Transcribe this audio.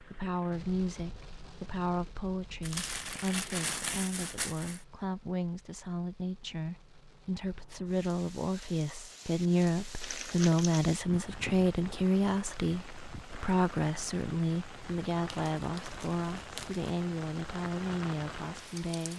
The power of music, the power of poetry, unfits and, as it were, clap wings to solid nature, interprets the riddle of Orpheus. Yet in Europe, the nomadisms of trade and curiosity, the progress, certainly, from the Gadfly of Ostabora to the Anglo and Italo-mania of Boston Bay,